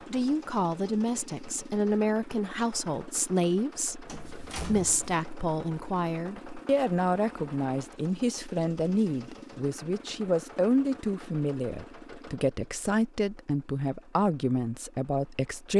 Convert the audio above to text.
Do you call the domestics in an American household slaves? Miss Stackpole inquired. Pierre now recognized in his friend a need with which he was only too familiar, to get excited and to have arguments about extreme